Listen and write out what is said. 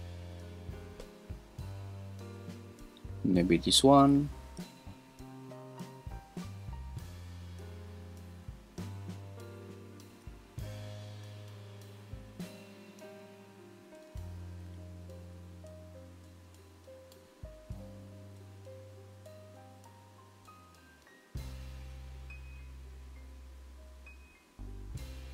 Maybe this one.